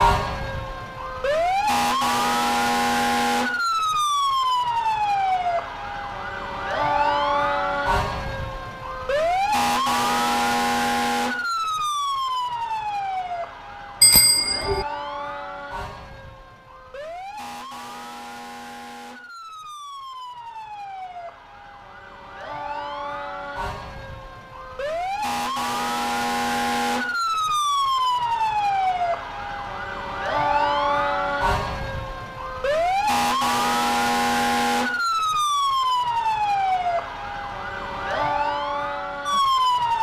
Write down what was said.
(no speech)